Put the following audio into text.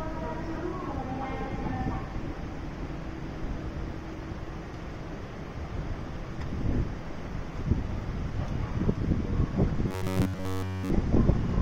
(no speech)